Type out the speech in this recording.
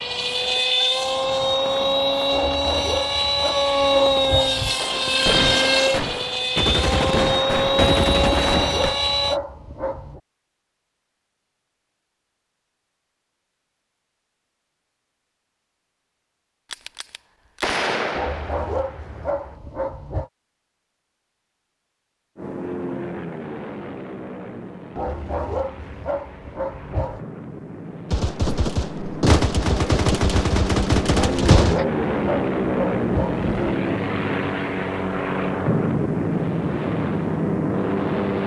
(no speech)